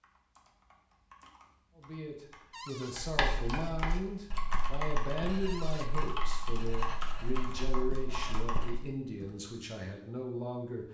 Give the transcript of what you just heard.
Albeit with a sorrowful mind, I abandoned my hopes for the regeneration of the Indians, which I had no longer